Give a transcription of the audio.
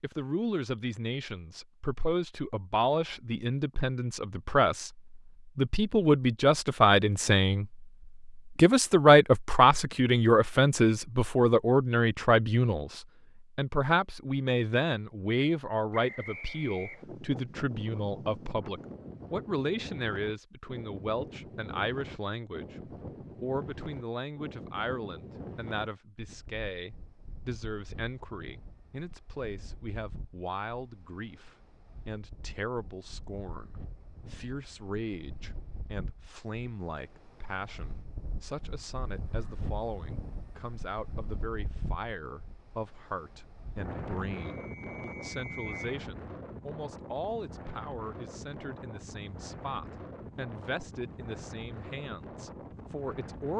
If the rulers of these nations proposed to abolish the independence of the press, the people would be justified in saying, "Give us the right of prosecuting your offenses before the ordinary tribunals, and perhaps we may then waive our right of appeal to the tribunal of public." What relation there is between the Welsh and Irish language, or between the language of Ireland and that of Biscay, deserves enquiry. In its place we have wild grief and terrible scorn, fierce rage and flame-like passion. Such a sonnet as the following comes out of the very fire of heart and brain. Centralization. Almost all its power is centered in the same spot and vested in the same hands, for its